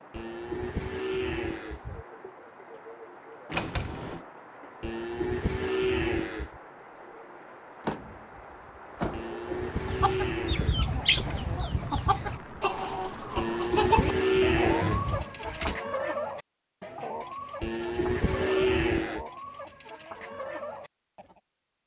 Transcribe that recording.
(no speech)